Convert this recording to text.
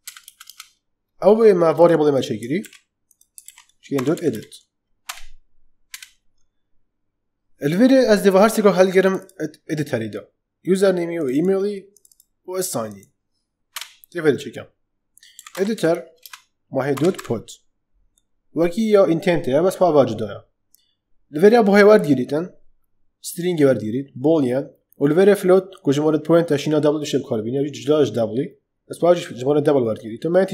أو ما variable ما شكري شكين دور edit الفيديو از دیوار سیگار حل گرم ادیتری دا یوزر نیمی و ایمیلی و اساینی دیوار چکم ادیتر ماهی دوت پوت وکی یا اینتنته بس پا واجد دایا الفيديو بوهي ورد گیریتن سترینگی ورد گیرید بولیان و الفيديو فلوت کو جمله پوینت اشینا دبل شب کار بینی جدا دبلی بس پا جمله دبل ورد گیرید